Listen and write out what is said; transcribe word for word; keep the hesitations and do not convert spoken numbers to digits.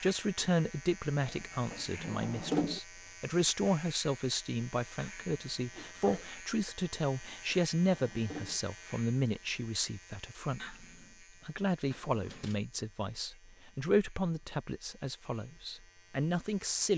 just return a diplomatic answer to my mistress, and restore her self esteem by frank courtesy; for, truth to tell, she has never been herself from the minute she received that affront." I gladly followed the maid's advice, and wrote upon the tablets as follows: "And nothing silly.